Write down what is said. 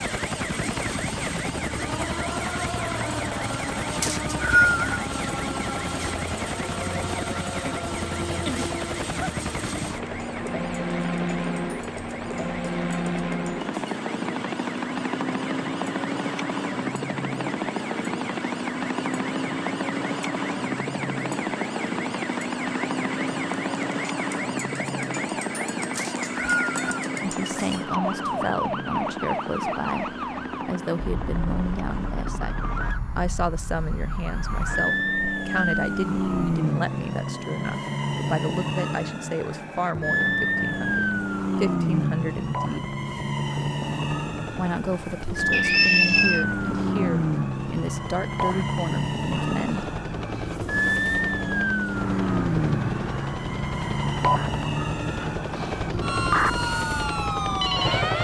Almost fell on a chair close by, as though he had been mown down by a scythe. I saw the sum in your hands myself. Counted I didn't. You didn't let me, that's true enough. But by the look of it, I should say it was far more than 1,500. 1,500 indeed. Why not go for the pistols? Bring them here, and here, in this dark, dirty corner, and make an end.